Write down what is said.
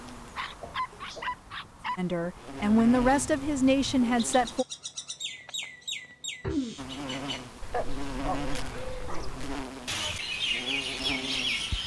And when the rest of his nation had set forth,